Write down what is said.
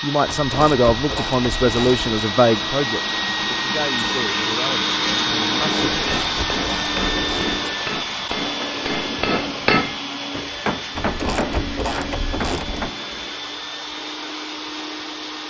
You might some time ago have looked upon this resolution as a vague project, but today you see it as a reality.